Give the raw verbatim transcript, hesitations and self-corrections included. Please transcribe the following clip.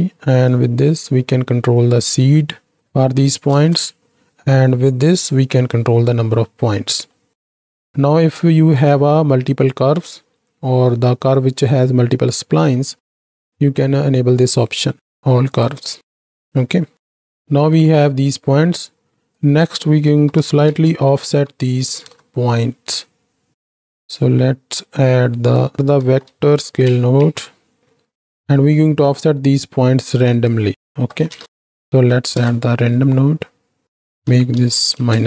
and with this we can control the seed for these points, and with this we can control the number of points. Now if you have a multiple curves or the curve which has multiple splines, you can enable this option, all curves. Okay, now we have these points. Next we're going to slightly offset these points. So let's add the, the vector scale node, and we're going to offset these points randomly. Okay, so let's add the random node, make this minus